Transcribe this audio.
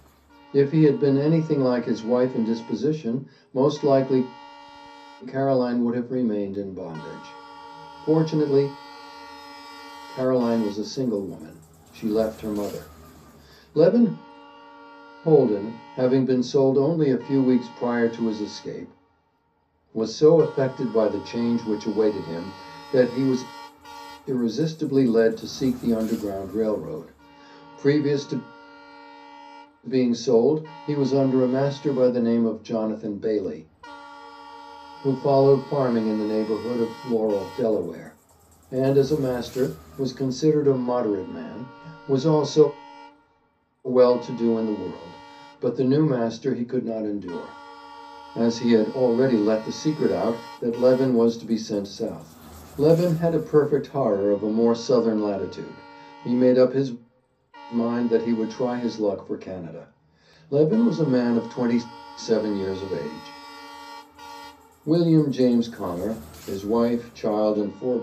If he had been anything like his wife in disposition, most likely Caroline would have remained in bondage. Fortunately, Caroline was a single woman. She left her mother. Levin Holden, having been sold only a few weeks prior to his escape, was so affected by the change which awaited him that he was irresistibly led to seek the Underground Railroad. Previous to being sold, he was under a master by the name of Jonathan Bailey, who followed farming in the neighborhood of Laurel, Delaware, and as a master was considered a moderate man, was also well-to-do in the world, but the new master he could not endure, as he had already let the secret out that Levin was to be sent south. Levin had a perfect horror of a more southern latitude. He made up his mind that he would try his luck for Canada. Levin was a man of 27 years of age. William James Connor, his wife, child, and 4